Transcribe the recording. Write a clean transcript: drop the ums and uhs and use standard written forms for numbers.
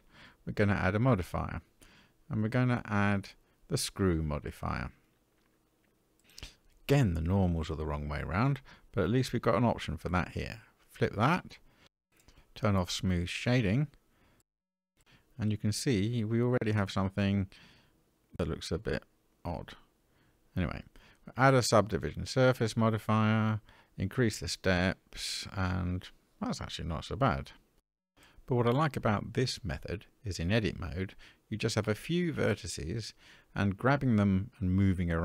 we're going to add a modifier, and we're going to add the screw modifier. Again, the normals are the wrong way around, but at least we've got an option for that here. Flip that, turn off smooth shading, and you can see we already have something that looks a bit odd. Anyway, add a subdivision surface modifier, increase the steps, and that's actually not so bad. But what I like about this method is in edit mode, you just have a few vertices, and grabbing them and moving around